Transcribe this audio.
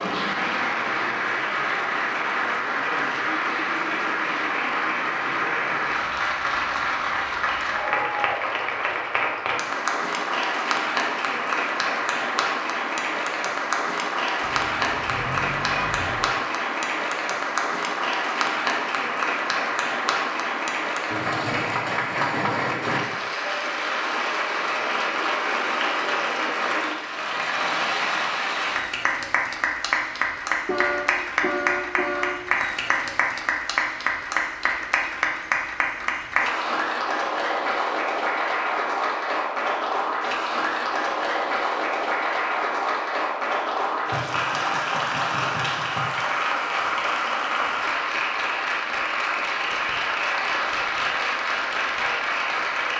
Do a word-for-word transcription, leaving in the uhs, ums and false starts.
(no speech)